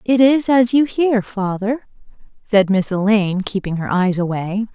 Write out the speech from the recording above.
"It is as you hear, father," said Miss Elaine, keeping her eyes away.